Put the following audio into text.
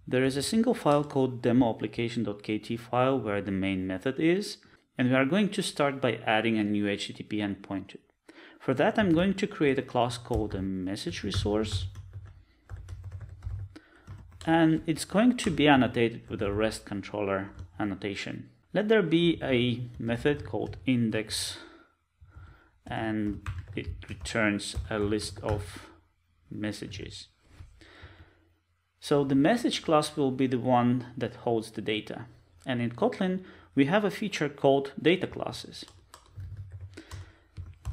There is a single file called demoapplication.kt file where the main method is, and we are going to start by adding a new HTTP endpoint to it. For that, I'm going to create a class called a message resource, and it's going to be annotated with a REST controller annotation. Let there be a method called index, and it returns a list of messages. So the message class will be the one that holds the data. And in Kotlin, we have a feature called data classes.